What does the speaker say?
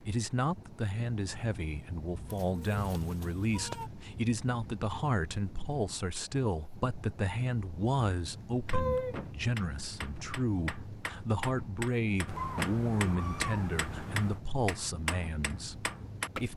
It is not that the hand is heavy and will fall down when released. It is not that the heart and pulse are still, but that the hand was open, generous, and true. The heart brave, warm and tender, and the pulse a man's. If